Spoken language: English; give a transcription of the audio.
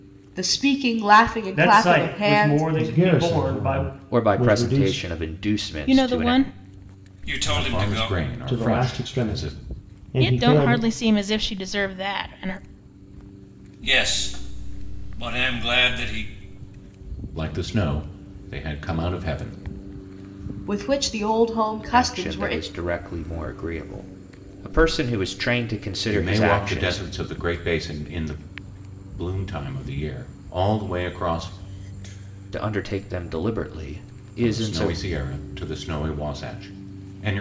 The speaking, laughing, and clapping of hands. Was more than could be borne by... Or by presentation of inducements. You know the one? You told him to go. To the last extremity. It don't hardly seem as if she deserved that. And her... Yes, but I am glad that he... Like the snow, they had come out of heaven. With which the old home customs were... was directly more agreeable. A person who is trained to consider his actions... You may walk the deserts of the Great Basin in the bloom time of the year, all the way across... To undertake them deliberately is... From the snowy Sierra to the snowy Wasatch.